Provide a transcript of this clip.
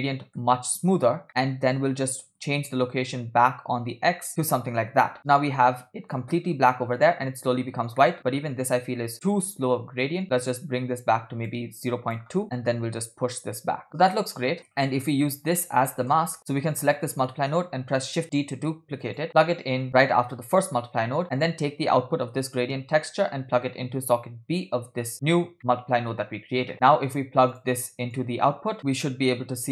gradient much smoother, and then we'll just change the location back on the X to something like that. Now we have it completely black over there and it slowly becomes white, but even this I feel is too slow of gradient. Let's just bring this back to maybe 0.2 and then we'll just push this back. So that looks great. And if we use this as the mask, so we can select this multiply node and press Shift D to duplicate it, plug it in right after the first multiply node, and then take the output of this gradient texture and plug it into socket B of this new multiply node that we created. Now if we plug this into the output, we should be able to see